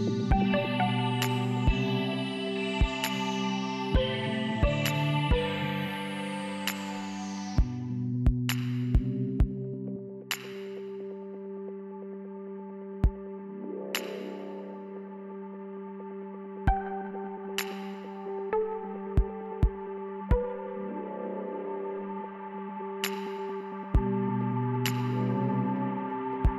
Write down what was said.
(no speech)